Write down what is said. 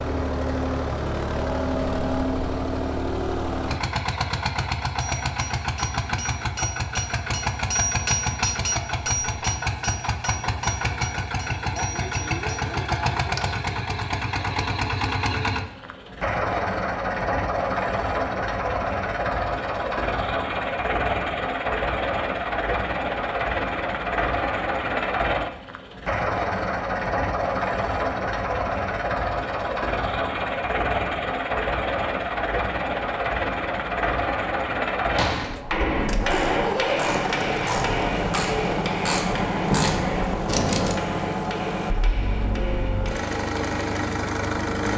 (no speech)